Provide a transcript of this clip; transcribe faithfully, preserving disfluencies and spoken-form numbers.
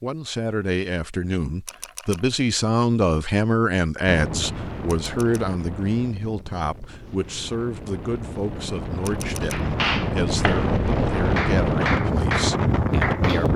One Saturday afternoon, the busy sound of hammer and adze was heard on the green hilltop which served the good folks of Nordstetten as their open-air gathering place. And we are